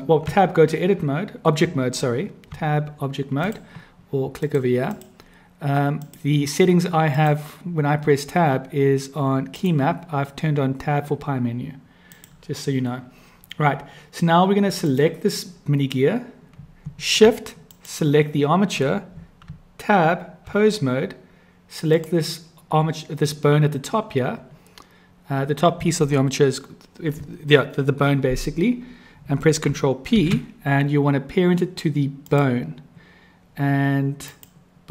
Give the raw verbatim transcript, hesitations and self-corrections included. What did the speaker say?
well, tab, go to edit mode, object mode, sorry, tab, object mode, or click over here. Um, the settings I have when I press tab is on key map. I've turned on tab for pie menu, just so you know. Right, so now we're going to select this mini gear, shift, select the armature, tab, pose mode, select this armature, this bone at the top here. Uh, the top piece of the armature is if, yeah, the, the bone basically, and press Control P, and you want to parent it to the bone. And